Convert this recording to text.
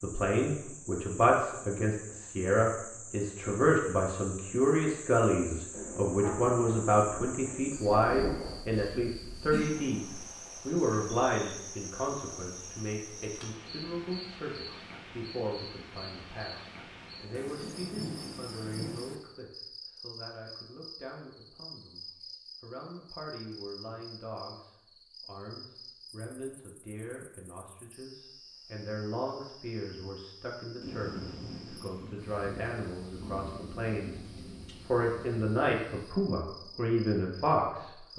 The plain, which abuts against the Sierra, is traversed by some curious gullies, of which one was about 20 feet wide and at least 30 deep. We were obliged, in consequence, to make a considerable circuit before we could find the path. They were seated under a low cliff, so that I could look down upon them. Around the party were lying dogs, arms, remnants of deer and ostriches, and their long spears were stuck in the turf, scoped to drive animals across the plains. For if in the night a puma, or even a fox,